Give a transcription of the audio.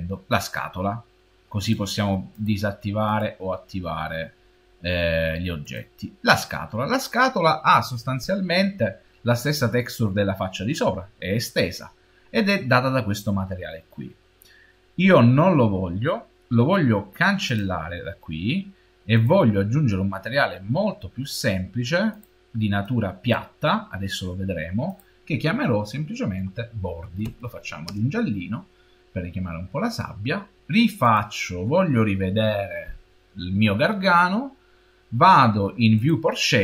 la scatola, così possiamo disattivare o attivare gli oggetti. La scatola ha sostanzialmente la stessa texture della faccia di sopra, è estesa ed è data da questo materiale qui. Io non lo voglio cancellare da qui e voglio aggiungere un materiale molto più semplice di natura piatta, adesso lo vedremo, che chiamerò semplicemente bordi. Lo facciamo di un giallino per richiamare un po' la sabbia. Voglio rivedere il mio gargano, vado in Viewport Shape